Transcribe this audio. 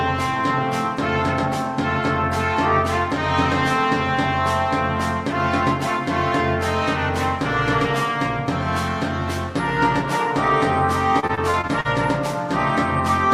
(no speech)